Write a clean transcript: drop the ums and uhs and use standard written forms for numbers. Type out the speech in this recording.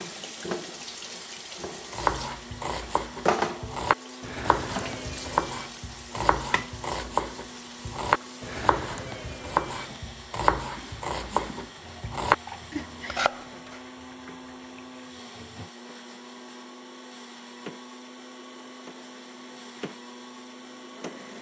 (no speech)